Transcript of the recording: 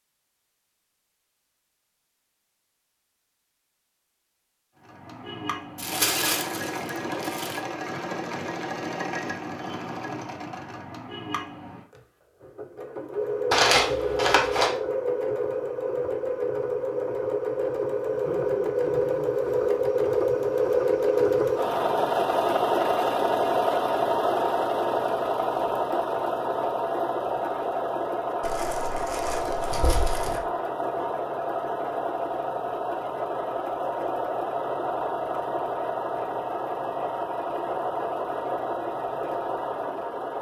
(no speech)